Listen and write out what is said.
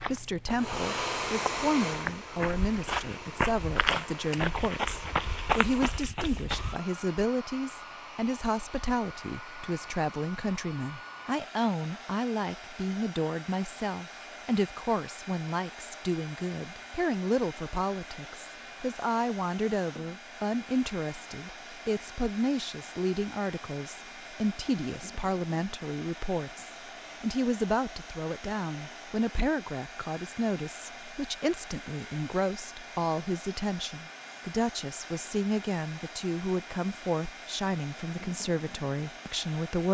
Mr. Temple was formerly our minister at several of the German courts, where he was distinguished by his abilities and his hospitality to his travelling countrymen. I own I like being adored myself, and of course one likes doing good. Caring little for politics, his eye wandered over, uninterested, its pugnacious leading articles and tedious parliamentary reports, and he was about to throw it down, when a paragraph caught his notice, which instantly engrossed all his attention. The Duchess was seeing again the two who had come forth shining from the conservatory in connection with the wood.